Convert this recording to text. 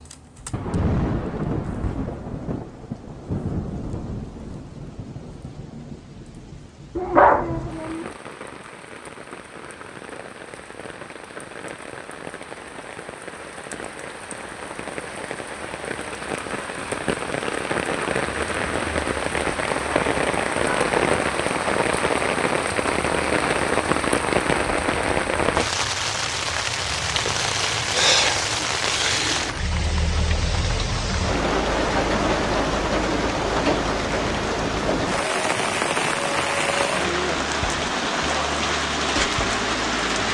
(no speech)